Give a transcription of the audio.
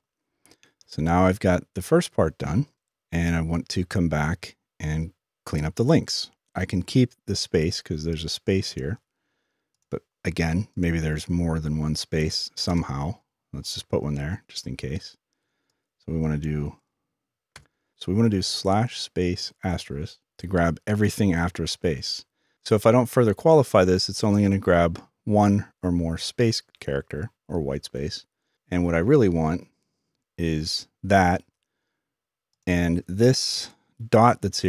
So now I've got the first part done, and I want to come back and clean up the links. I can keep the space because there's a space here, but again, maybe there's more than one space somehow. Let's just put one there just in case. So we want to do /space asterisk to grab everything after a space. So if I don't further qualify this, it's only going to grab one or more space character or white space. And what I really want is that, and this dot that's